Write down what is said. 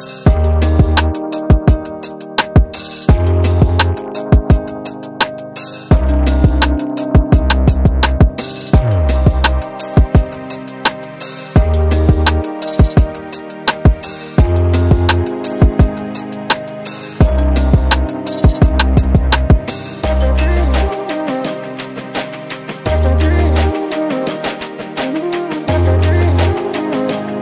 (no speech)